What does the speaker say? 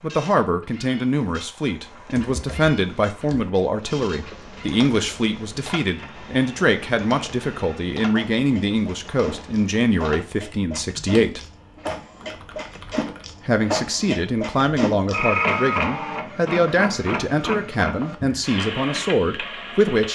But the harbor contained a numerous fleet, and was defended by formidable artillery. The English fleet was defeated, and Drake had much difficulty in regaining the English coast in January 1568. Having succeeded in climbing along a part of the rigging, had the audacity to enter a cabin and seize upon a sword, with which